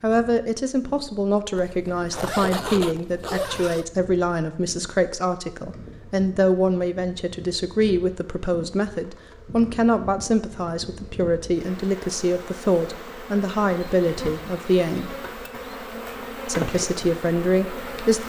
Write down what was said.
However, it is impossible not to recognise the fine feeling that actuates every line of Mrs. Craik's article, and though one may venture to disagree with the proposed method, one cannot but sympathise with the purity and delicacy of the thought and the high nobility of the aim. Simplicity of rendering is the